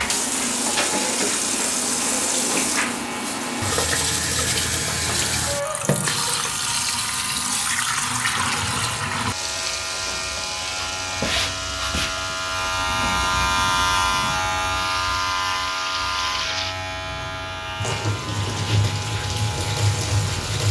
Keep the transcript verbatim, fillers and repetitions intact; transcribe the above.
(no speech)